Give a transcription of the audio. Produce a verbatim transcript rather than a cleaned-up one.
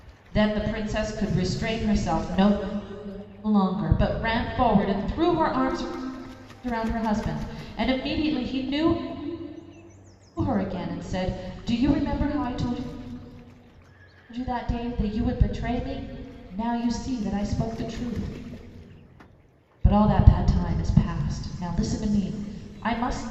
Then the princess could restrain herself no longer, but ran forward and threw her arms around her husband. And immediately he knew her again and said, "Do you remember how I told you that day that you would betray me? Now you see that I spoke the truth. But all that bad time is past. Now listen to me. I must